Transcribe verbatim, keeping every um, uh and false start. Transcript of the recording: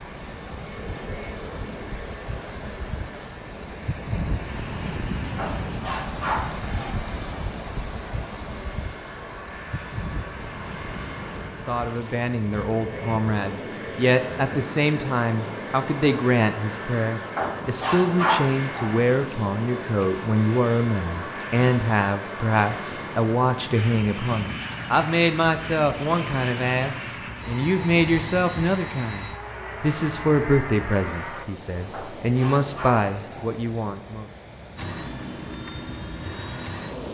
Thought of abandoning their old comrade. Yet, at the same time, how could they grant his prayer? A silver chain to wear upon your coat when you are a man, and have, perhaps, a watch to hang upon it. I've made myself one kind of ass, and you've made yourself another kind. This is for a birthday present, he said, and you must buy what you want most.